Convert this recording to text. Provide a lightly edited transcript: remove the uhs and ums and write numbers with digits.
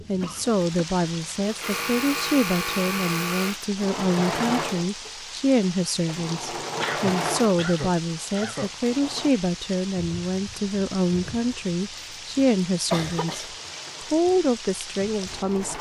And so the Bible says that Queen Sheba turned and went to her own country, she and her servants. And so the Bible says that Queen Sheba turned and went to her own country, she and her servants. Hold of the string of Tommy's